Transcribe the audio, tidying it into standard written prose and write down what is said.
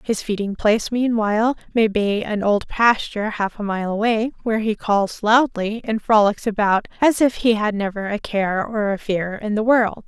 His feeding place, meanwhile, may be an old pasture half a mile away, where he calls loudly and frolics about as if he had never a care or a fear in the world.